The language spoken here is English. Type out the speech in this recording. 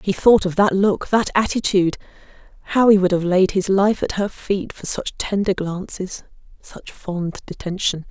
He thought of that look, that attitude, how he would have laid his life at her feet for such tender glances, such fond detention.